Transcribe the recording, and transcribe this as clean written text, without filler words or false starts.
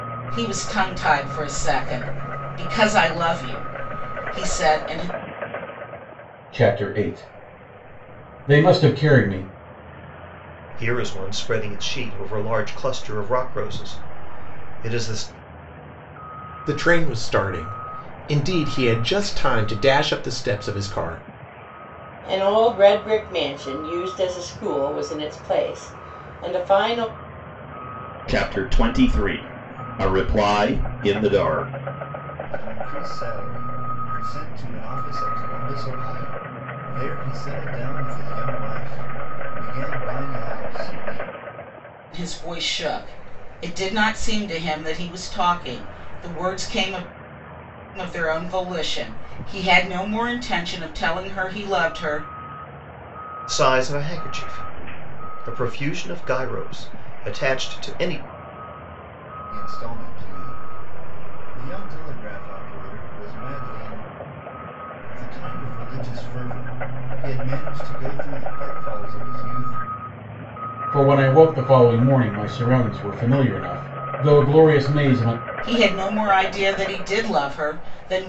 He was tongue-tied for a second. "Because I love you," he said, and... Chapter 8. They must have carried me. Here is one spreading its sheet over a large cluster of rock roses. It is this... The train was starting. Indeed, he had just time to dash up the steps of his car. An old red brick mansion used as a school was in its place, and a fine... Chapter 23. A reply in the dark. Chris Sadler was sent to an office at Columbus, Ohio. There he settled down with his young wife and began buying a house. His voice shook. It did not seem to him that he was talking. The words came of their own volition. He had no more intention of telling her he loved her. The size of a handkerchief. A profusion of gyros attached to any installment plea. The young telegraph operator was madly in with a kind of religious fervor. He had managed to go through the pitfalls of his youth. For when I woke the following morning, my surroundings were familiar enough, though a glorious maze of... He had no more idea that he did love her than